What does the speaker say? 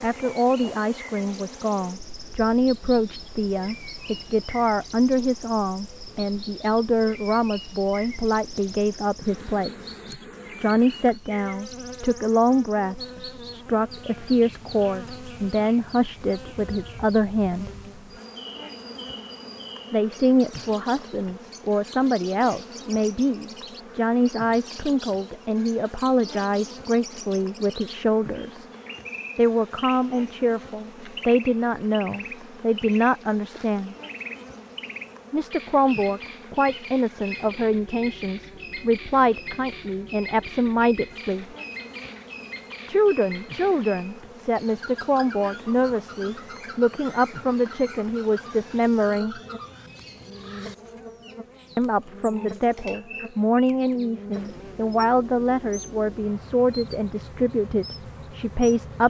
After all the ice cream was gone, Johnny approached Thea, his guitar under his arm, and the elder Ramos boy politely gave up his place. Johnny sat down, took a long breath, struck a fierce chord, and then hushed it with his other hand. They sing it for husbands or somebody else, maybe. Johnny's eyes twinkled and he apologized gracefully with his shoulders. They were calm and cheerful. They did not know. They did not understand. Mr. Kronborg, quite innocent of her intentions, replied kindly and absent-mindedly. "Children, children," said Mr. Kronborg nervously, looking up from the chicken he was dismembering. Up from the depot, morning and evening, and while the letters were being sorted and distributed, she paced up